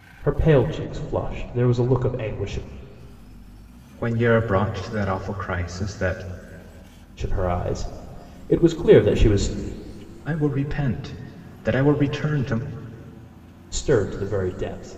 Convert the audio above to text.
Her pale cheeks flushed. There was a look of anguish. When ye are brought to that awful crisis that... in her eyes. It was clear that she was... I will repent, that I will return to... stirred to the very depths.